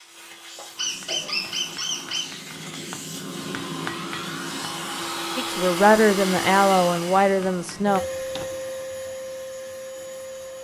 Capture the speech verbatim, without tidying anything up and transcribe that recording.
Cheeks were redder than the aloe and whiter than the snow.